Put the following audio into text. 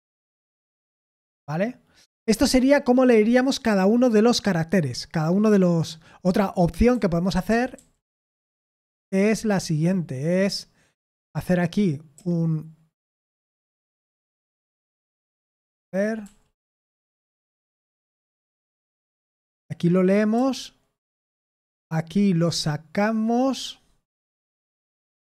¿Vale? Esto sería cómo leeríamos cada uno de los caracteres. Cada uno de los... Otra opción que podemos hacer es la siguiente. Es hacer aquí un... A ver. Aquí lo leemos. Aquí lo sacamos.